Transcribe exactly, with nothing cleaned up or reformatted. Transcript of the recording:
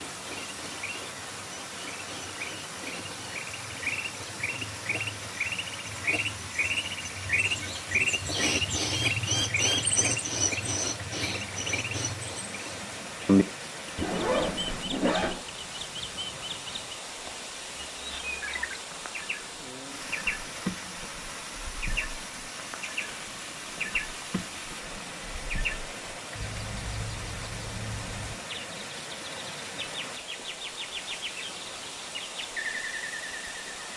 (no speech)